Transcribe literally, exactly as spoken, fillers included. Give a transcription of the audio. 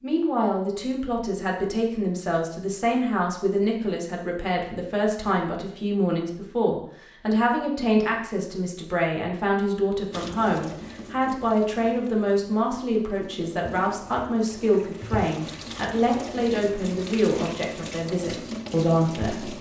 Meanwhile the two plotters had betaken themselves to the same house whither Nicholas had repaired for the first time but a few mornings before, and having obtained access to Mister Bray, and found his daughter from home, had, by a train of the most masterly approaches that Ralph's utmost skill could frame, at length laid open the real object of their visit. Old Arthur.